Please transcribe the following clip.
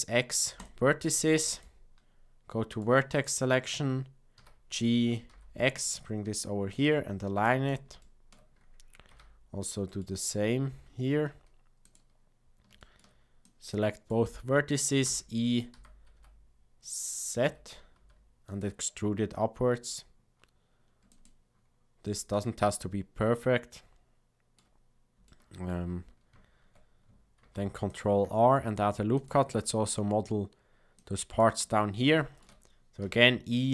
X vertices, go to vertex selection, GX, bring this over here and align it. Also do the same here. Select both vertices, E, set, and extrude it upwards. This doesn't have to be perfect. Then Control R and add a loop cut. Let's also model those parts down here. So again, E,